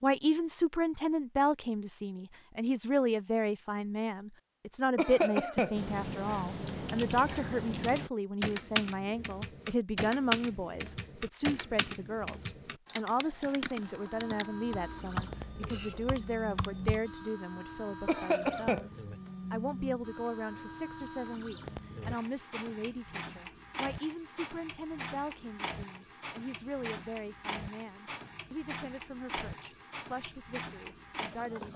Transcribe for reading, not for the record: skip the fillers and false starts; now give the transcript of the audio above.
Why, even Superintendent Bell came to see me, and he's really a very fine man. It's not a bit nice to faint after all. And the doctor hurt me dreadfully when he was setting my ankle. It had begun among the boys, but soon spread to the girls. And all the silly things that were done in Avonlea that summer, because the doers thereof were dared to do them, would fill a book by themselves. I won't be able to go around for 6 or 7 weeks, and I'll miss the new lady teacher. Why, even Superintendent Bell came to see me, and he's really a very fine man. Susie descended from her perch, flushed with victory, and darted